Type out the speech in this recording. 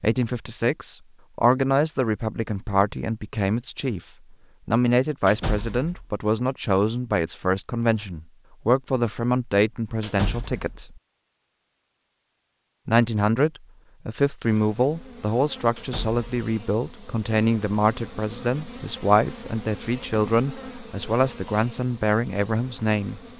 1856, organized the Republican Party and became its chief. Nominated vice president, but was not chosen by its first convention. Worked for the Fremont-Dayton presidential ticket. 1900, a fifth removal, the whole structure solidly rebuilt, containing the martyred president, his wife, and their 3 children, as well as the grandson bearing Abraham's name.